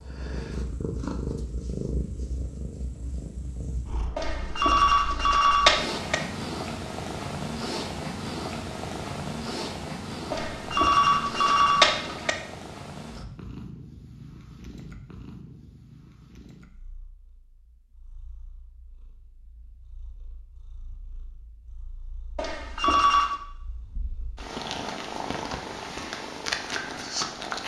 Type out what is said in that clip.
(no speech)